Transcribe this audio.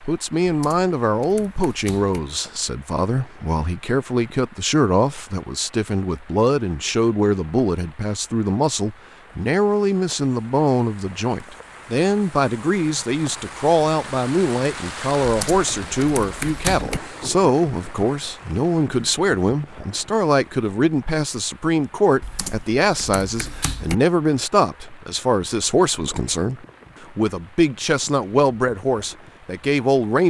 "Puts me in mind of our old poaching rows," said Father, while he carefully cut the shirt off that was stiffened with blood and showed where the bullet had passed through the muscle, narrowly missing the bone of the joint. Then, by degrees, they used to crawl out by moonlight and collar a horse or two or a few cattle. So, of course, no one could swear to him, and Starlight could have ridden past the Supreme Court at the ass sizes and never been stopped, as far as this horse was concerned. With a big chestnut well-bred horse that gave old Ranger